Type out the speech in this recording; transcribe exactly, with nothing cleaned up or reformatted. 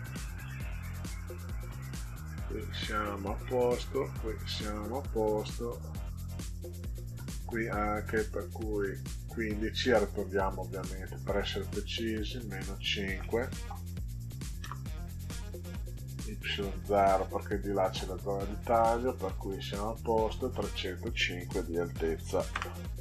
qui siamo a posto, qui siamo a posto, qui anche, per cui quindi ci ritorniamo ovviamente per essere precisi, meno cinque, y zero perché di là c'è la zona di taglio, per cui siamo a posto, trecentocinque di altezza.